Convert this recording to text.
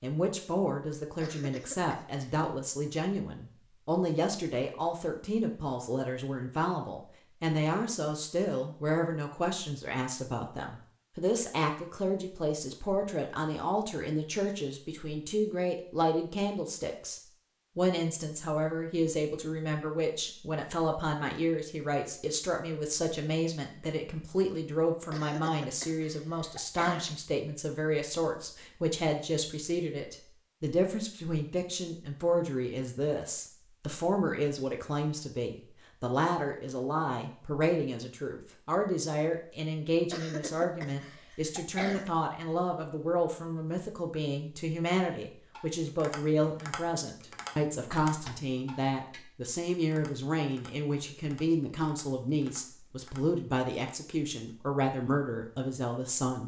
and which 4 does the clergyman accept as doubtlessly genuine? Only yesterday, all 13 of Paul's letters were infallible, and they are so still wherever no questions are asked about them. For this act, the clergy placed his portrait on the altar in the churches between 2 great lighted candlesticks. One instance, however, he is able to remember which, when it fell upon my ears, he writes, it struck me with such amazement that it completely drove from my mind a series of most astonishing statements of various sorts which had just preceded it. The difference between fiction and forgery is this. The former is what it claims to be. The latter is a lie parading as a truth. Our desire in engaging in this argument is to turn the thought and love of the world from a mythical being to humanity, which is both real and present. Writes of Constantine that the same year of his reign in which he convened the Council of Nice was polluted by the execution, or rather murder, of his eldest son.